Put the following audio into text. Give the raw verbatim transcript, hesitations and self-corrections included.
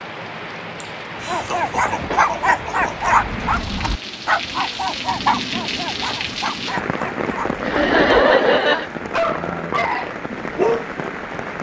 (no speech)